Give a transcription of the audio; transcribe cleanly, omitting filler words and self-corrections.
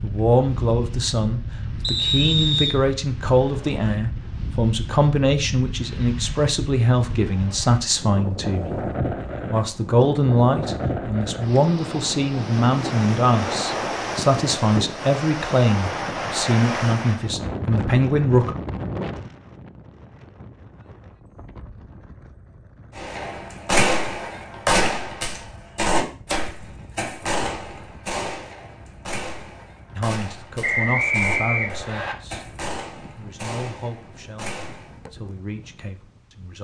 The warm glow of the sun, with the keen invigorating cold of the air, forms a combination which is inexpressibly health-giving and satisfying to me, whilst the golden light on this wonderful scene of mountain and ice satisfies every claim of scenic magnificence. From the Penguin Rookery. Cut one off from the barren surface. There is no hope of shelter until we reach Cape.